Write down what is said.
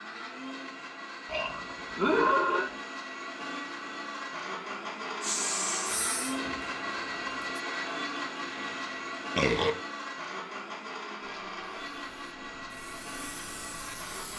(no speech)